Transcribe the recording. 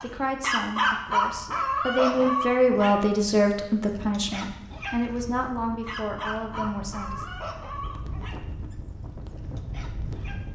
They cried some, of course, but they knew very well they deserved the punishment, and it was not long before all of them were sound asleep.